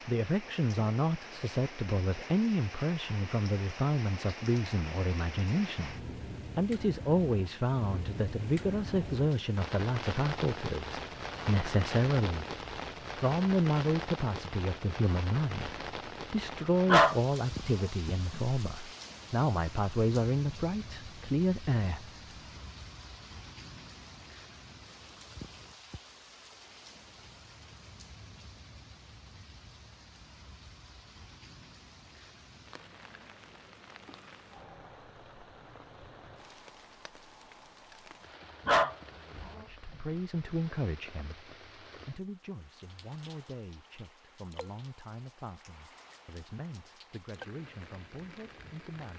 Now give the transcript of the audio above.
The affections are not susceptible of any impression from the refinements of reason or imagination, and it is always found that vigorous exertion of the latter faculties necessarily, from the narrow capacity of the human mind, destroys all activity in the former. Now my pathways are in the bright, clear air. To praise and to encourage him, and to rejoice in one more day checked from the long time of fasting, for it meant the graduation from boyhood into manhood.